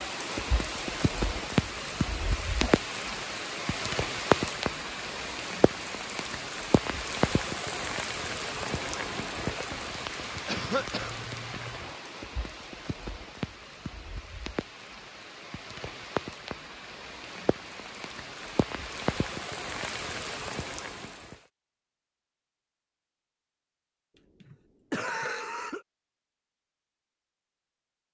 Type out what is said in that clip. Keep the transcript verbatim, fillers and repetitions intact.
(no speech)